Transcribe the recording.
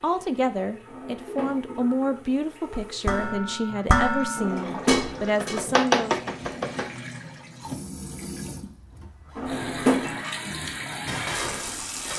Altogether, it formed a more beautiful picture than she had ever seen, but as the sun rose...